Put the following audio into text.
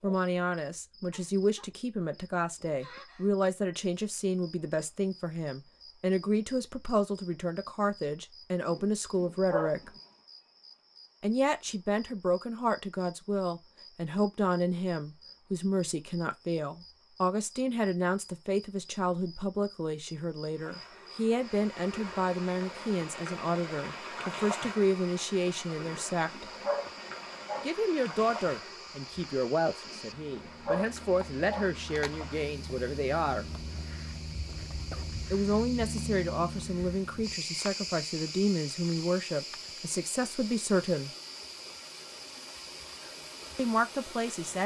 Romanianus, much as he wished to keep him at Tagaste, realized that a change of scene would be the best thing for him, and agreed to his proposal to return to Carthage and open a school of rhetoric. And yet she bent her broken heart to God's will, and hoped on in him, whose mercy cannot fail. Augustine had announced the faith of his childhood publicly, she heard later. He had been entered by the Manichaeans as an auditor, the first degree of initiation in their sect. "Give him your daughter, and keep your wealth," said he, "but henceforth let her share in your gains, whatever they are." It was only necessary to offer some living creatures in sacrifice to the demons whom he worshipped, and success would be certain. He marked the place he sat